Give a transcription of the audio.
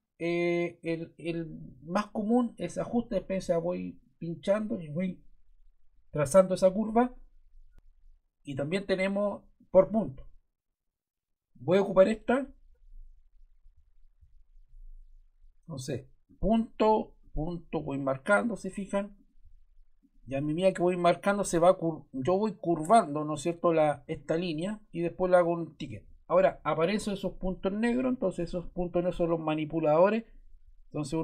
el más común es ajuste de experiencia. Voy pinchando y voy trazando esa curva. Y también tenemos por punto. Voy a ocupar esta. Entonces, punto, voy marcando, ¿se fijan? Y a medida que voy marcando yo voy curvando, ¿no es cierto?, esta línea y después le hago un ticket. Ahora aparecen esos puntos negros, entonces esos puntos negros son los manipuladores. Entonces